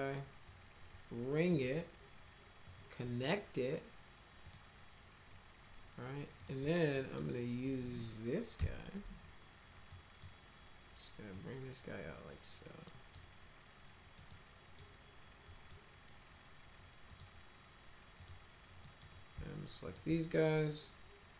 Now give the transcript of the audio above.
ring it, connect it, right? And then I'm gonna use this guy. Just gonna bring this guy out like so. And select these guys,